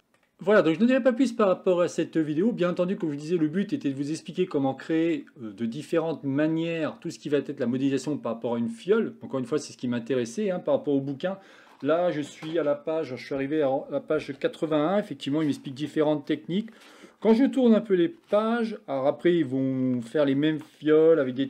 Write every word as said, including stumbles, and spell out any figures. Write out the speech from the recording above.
Voilà, donc je n'en dirai pas plus par rapport à cette vidéo. Bien entendu, comme je vous disais, le but était de vous expliquer comment créer euh, de différentes manières tout ce qui va être la modélisation par rapport à une fiole. Encore une fois, c'est ce qui m'intéressait hein, par rapport au bouquin. Là, je suis à la page, je suis arrivé à la page quatre-vingt-un. Effectivement, il m'explique différentes techniques. Quand je tourne un peu les pages, alors après, ils vont faire les mêmes fioles avec des